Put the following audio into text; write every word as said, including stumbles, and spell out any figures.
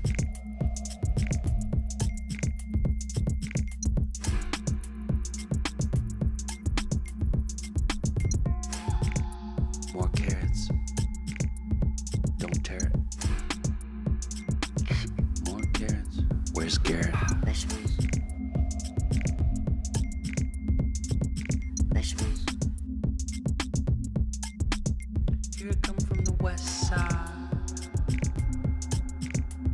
More carrots. Don't tear it. More carrots. Where's Garrett? Vegetables. Vegetables. Here I come from the west side.